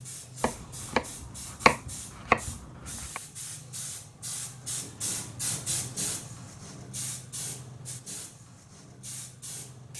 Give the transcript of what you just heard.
(no speech)